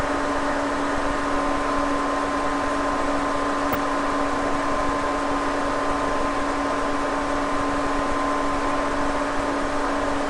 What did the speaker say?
(no speech)